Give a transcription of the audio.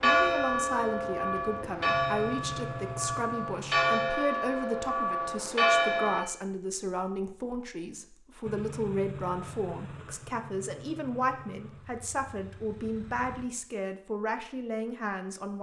Moving along silently under good cover, I reached a thick, scrubby bush and peered over the top of it to search the grass under the surrounding thorn trees for the little red-brown fawn. Kaffirs and even white men had suffered or been badly scared for rashly laying hands on